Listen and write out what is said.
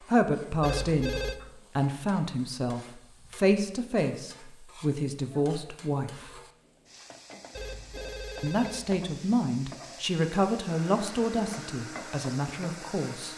Herbert passed in and found himself face to face with his divorced wife. In that state of mind, she recovered her lost audacity as a matter of course.